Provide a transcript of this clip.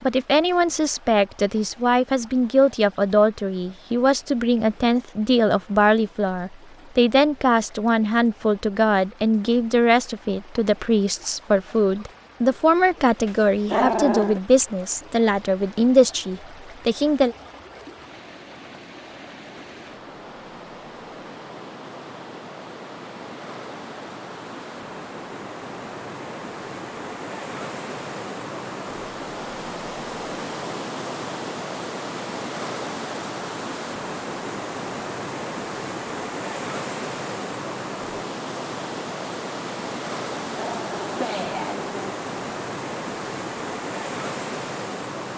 But if anyone suspect that his wife has been guilty of adultery, he was to bring 1/10 deal of barley flour. They then cast 1 handful to God and gave the rest of it to the priests for food. The former category have to do with business, the latter with industry. Taking the